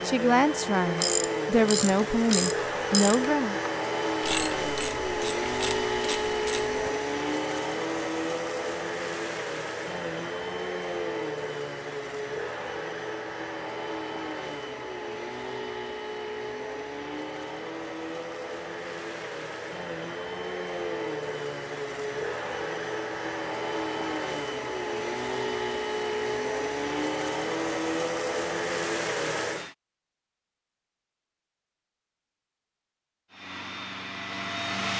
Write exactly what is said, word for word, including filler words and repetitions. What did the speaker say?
She glanced round. There was no pony, no road.